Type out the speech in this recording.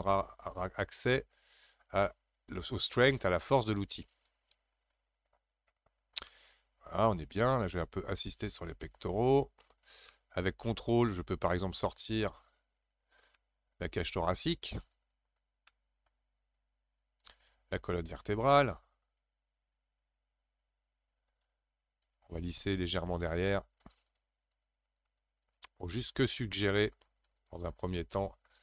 aura accès au strength, à la force de l'outil. Voilà, on est bien. Là, je vais un peu insister sur les pectoraux. Avec contrôle, je peux par exemple sortir la cage thoracique, la colonne vertébrale. On va lisser légèrement derrière pour juste que suggérer dans un premier temps